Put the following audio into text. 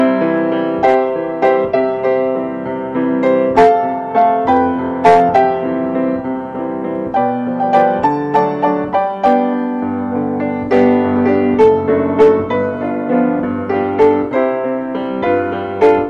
(no speech)